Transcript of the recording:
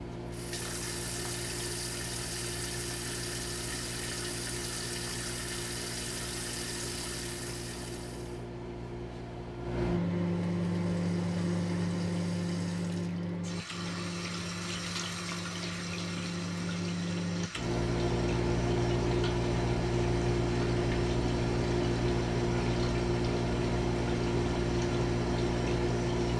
(no speech)